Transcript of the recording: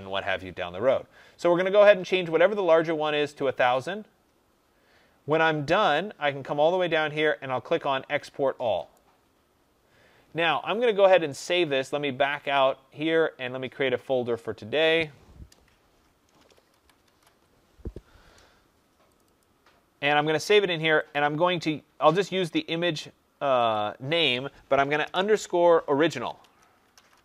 and what have you down the road. So we're going to go ahead and change whatever the larger one is to 1,000. When I'm done, I can come all the way down here and I'll click on Export All. Now, I'm going to go ahead and save this. Let me back out here and let me create a folder for today. And I'm going to save it in here, and I'll just use the image name, but I'm going to underscore original.